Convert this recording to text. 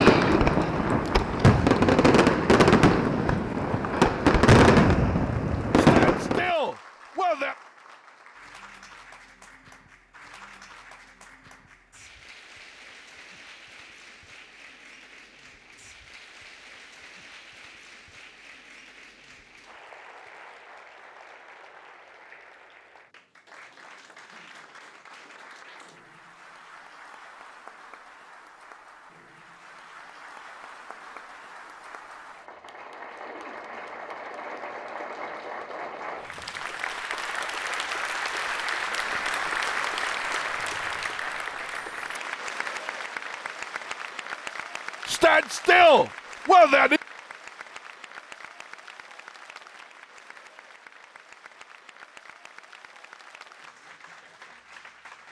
Stand still! Well, that... Stand still! Well, then...